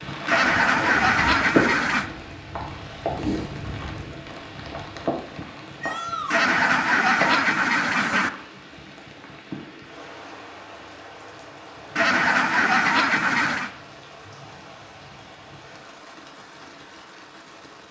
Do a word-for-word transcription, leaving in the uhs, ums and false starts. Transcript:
(no speech)